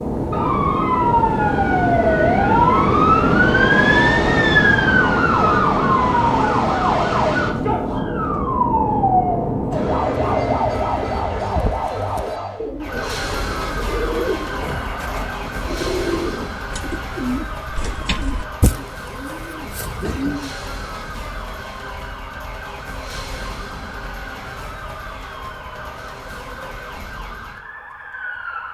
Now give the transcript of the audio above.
(no speech)